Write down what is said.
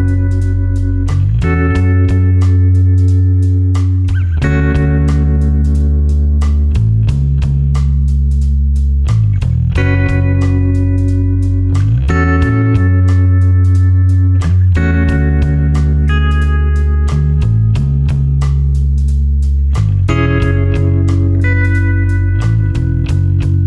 (no speech)